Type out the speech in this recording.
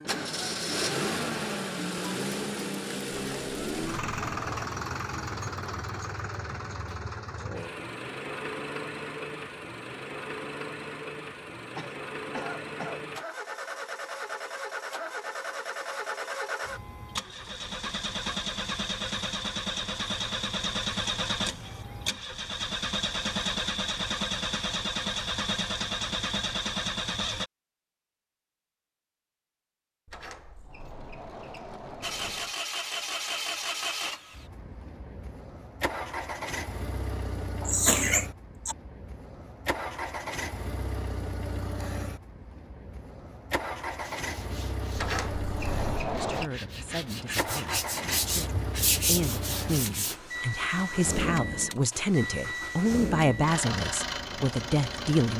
And how his palace was tenanted only by a basilisk with a death-dealing